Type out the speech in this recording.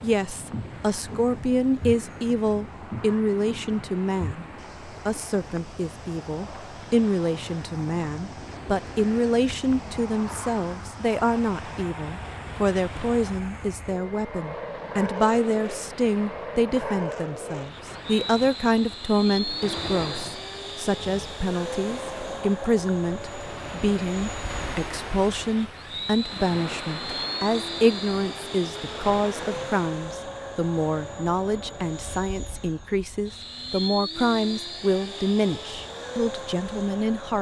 Yes, a scorpion is evil in relation to man. A serpent is evil in relation to man, but in relation to themselves they are not evil, for their poison is their weapon, and by their sting they defend themselves. The other kind of torment is gross, such as penalties, imprisonment, beating, expulsion, and banishment. As ignorance is the cause of crimes, the more knowledge and science increases, the more crimes will diminish. Old gentlemen in